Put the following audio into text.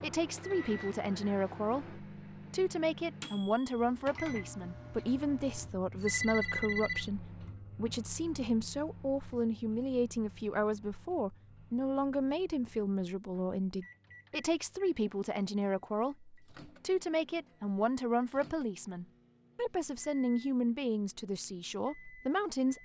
It takes 3 people to engineer a quarrel. 2 to make it, and 1 to run for a policeman. But even this thought of the smell of corruption, which had seemed to him so awful and humiliating a few hours before, no longer made him feel miserable or indignant. It takes 3 people to engineer a quarrel. 2 to make it, and 1 to run for a policeman. The purpose of sending human beings to the seashore, the mountains